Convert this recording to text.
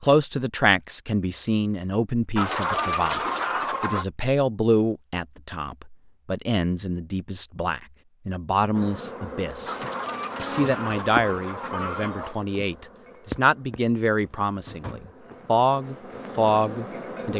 Close to the tracks can be seen an open piece of the crevasse. It is a pale blue at the top, but ends in the deepest black, in a bottomless abyss. I see that my diary for November 28 does not begin very promisingly. Fog, and